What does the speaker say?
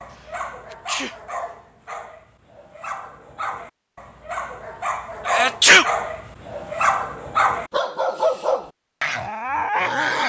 Achoo! Achoo!